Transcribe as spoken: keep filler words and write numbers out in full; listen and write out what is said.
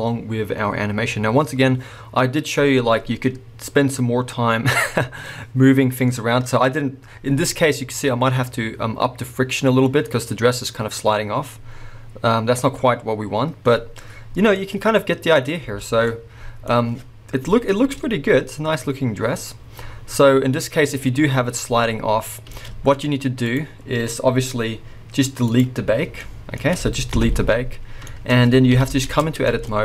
along with our animation. Now once again, I did show you like you could spend some more time moving things around. So I didn't, in this case you can see I might have to um, up the friction a little bit because the dress is kind of sliding off. Um, that's not quite what we want, but you know, you can kind of get the idea here. So um, it, look, it looks pretty good. It's a nice looking dress. So in this case, if you do have it sliding off, what you need to do is obviously just delete the bake. Okay, so just delete the bake. And then you have to just come into edit mode.